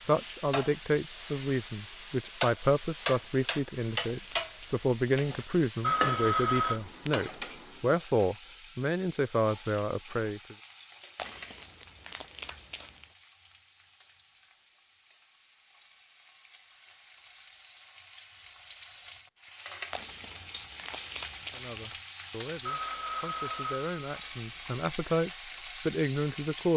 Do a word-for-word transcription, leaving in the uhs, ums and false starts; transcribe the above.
Such are the dictates of reason, which my purpose thus briefly to indicate, before beginning to prove them in greater detail. Note, wherefore, men in so far as they are a prey to another, already conscious of their own actions and appetites, but ignorant of the cause